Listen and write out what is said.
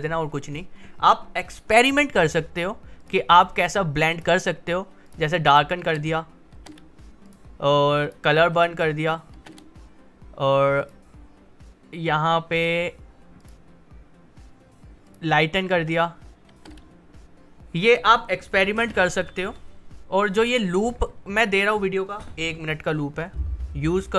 देना और कुछ नहीं। आप एक्सपेरिमेंट कर सकते हो कि आप कैसा ब्लेंड कर सकते हो। जैसे डार्कन कर दिया और कलर बर्न कर दिया और यहाँ पे लाइटन कर दिया। ये आप एक्सपेरिमेंट कर सकते हो। और जो ये लूप मैं दे रहा हूँ वीडियो का 1 मिनट का लूप है, यूज़ कर